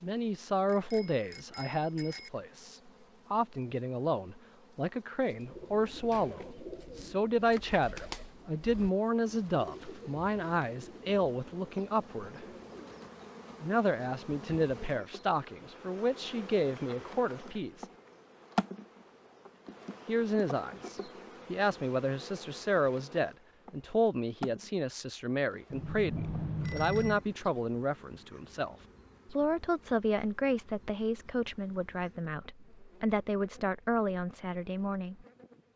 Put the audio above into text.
Many sorrowful days I had in this place, often getting alone, like a crane or a swallow. So did I chatter. I did mourn as a dove, mine eyes ail with looking upward. Another asked me to knit a pair of stockings, for which she gave me a quart of peas. Tears in his eyes. He asked me whether his sister Sarah was dead, and told me he had seen his sister Mary, and prayed me that I would not be troubled in reference to himself. Flora told Sylvia and Grace that the Hayes coachman would drive them out, and that they would start early on Saturday morning.